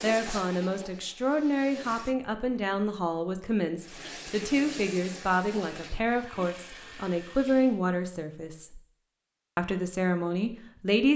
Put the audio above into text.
Thereupon a most extraordinary hopping up and down the hall was commenced, the two figures bobbing like a pair of corks on a quivering water surface. After the ceremony, ladies